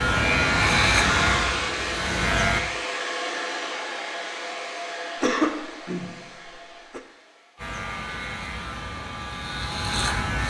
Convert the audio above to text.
(no speech)